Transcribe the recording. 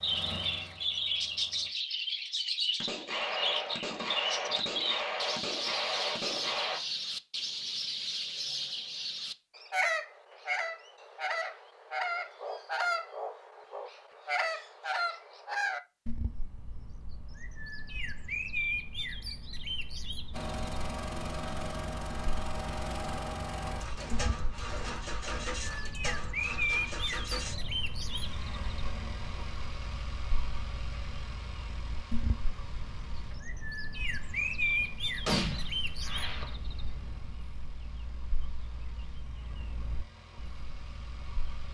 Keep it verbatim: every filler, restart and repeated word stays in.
(no speech)